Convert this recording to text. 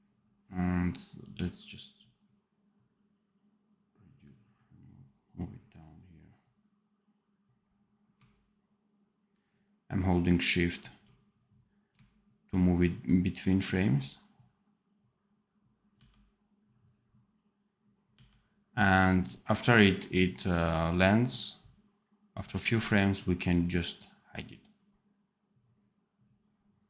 And let's just move it down here. I'm holding Shift to move it between frames. And after it lands, after a few frames, we can just hide it.